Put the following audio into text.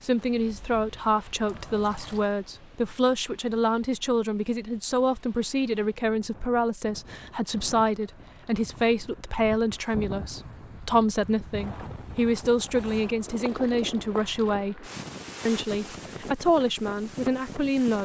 Something in his throat half-choked the last words. The flush which had alarmed his children because it had so often preceded a recurrence of paralysis had subsided, and his face looked pale and tremulous. Tom said nothing. He was still struggling against his inclination to rush away. Eventually, a tallish man with an aquiline nose